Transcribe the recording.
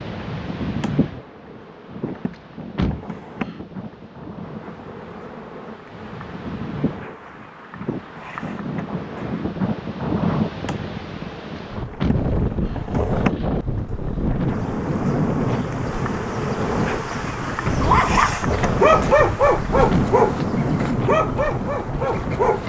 (no speech)